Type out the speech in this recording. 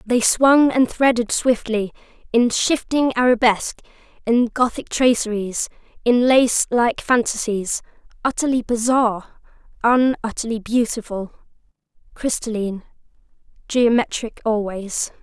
They swung and threaded swiftly, in shifting arabesque, in Gothic traceries, in lace-like fantasies, utterly bizarre, unutterly beautiful, crystalline, geometric always.